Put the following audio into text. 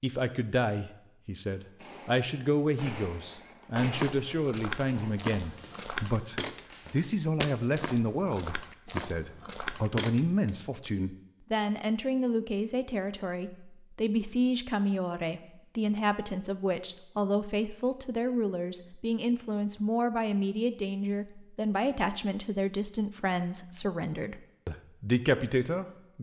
"If I could die," he said, "I should go where he goes, and should assuredly find him again." "But this is all I have left in the world," he said, "out of an immense fortune." Then, entering the Lucchese territory, they besieged Camaiore, the inhabitants of which, although faithful to their rulers, being influenced more by immediate danger than by attachment to their distant friends, surrendered. "Decapitator,